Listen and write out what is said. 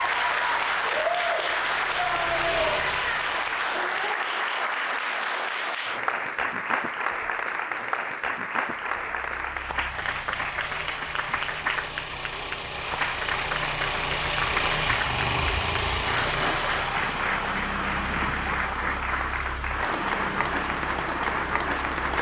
(no speech)